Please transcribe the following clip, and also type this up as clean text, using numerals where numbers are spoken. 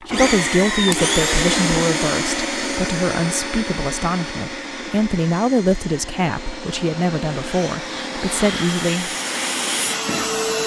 She felt as guilty as if their positions were reversed, but to her unspeakable astonishment, Anthony not only lifted his cap, which he had never done before, but said easily,